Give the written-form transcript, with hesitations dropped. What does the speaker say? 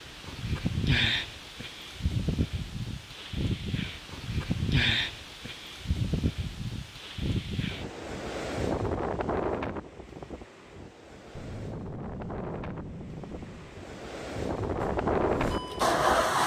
(no speech)